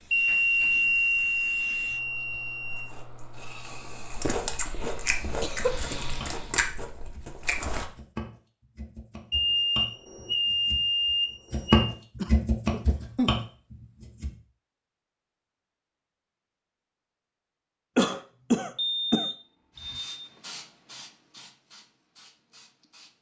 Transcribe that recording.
(no speech)